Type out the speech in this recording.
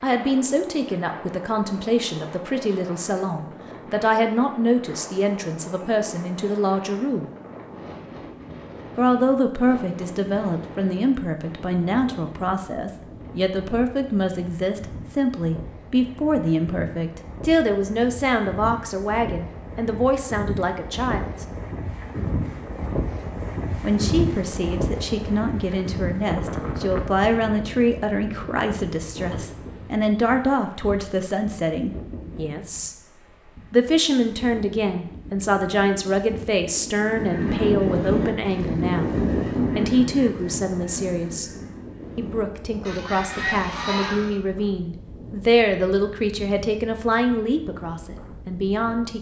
I had been so taken up with the contemplation of the pretty little salon that I had not noticed the entrance of a person into the larger room. For although the perfect is developed from the imperfect by natural process, yet the perfect must exist simply before the imperfect. Still there was no sound of ox or wagon, and the voice sounded like a child's. When she perceives that she cannot get into her nest, she will fly around the tree uttering cries of distress, and then dart off towards the sun setting. Yes. The fisherman turned again, and saw the giant's rugged face, stern and pale with open anger now, and he too grew suddenly serious. A brook tinkled across the path from a gloomy ravine. There the little creature had taken a flying leap across it, and beyond he